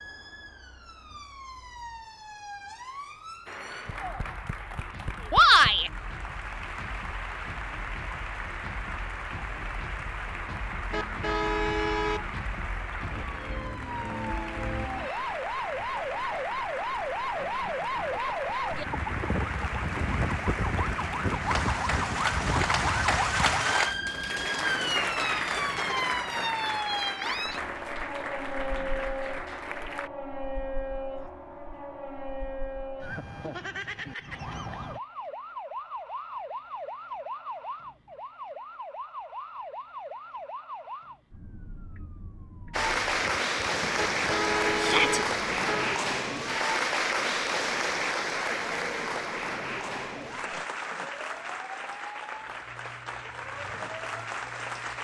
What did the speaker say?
Why?